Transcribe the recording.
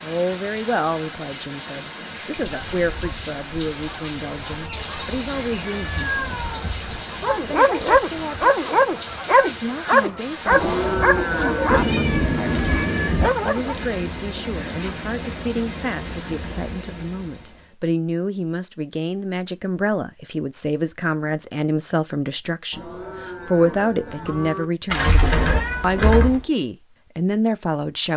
Oh, very well, replied Jimfred. This is a queer freak for a blue-a-weekly in Belgium, but he's always doing something. Oh, then I should sing our praises. It's not my day for this. He was afraid, to be sure, and his heart was beating fast with the excitement of the moment, but he knew he must regain the magic umbrella if he would save his comrades and himself from destruction, for without it they could never return to the my golden key. And then there followed shouts